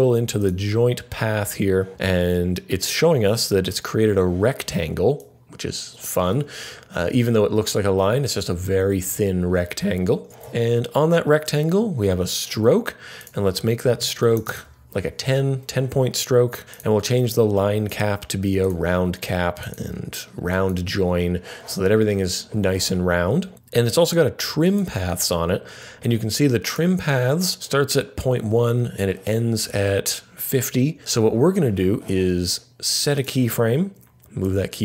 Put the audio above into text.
into the joint path here, and it's showing us that it's created a rectangle, which is fun. Even though it looks like a line, it's just a very thin rectangle. And on that rectangle, we have a stroke, and let's make that stroke like a 10-point stroke, and we'll change the line cap to be a round cap and round join so that everything is nice and round. And it's also got a trim paths on it, and you can see the trim paths starts at 0.1 and it ends at 50. So what we're gonna do is set a keyframe, move that key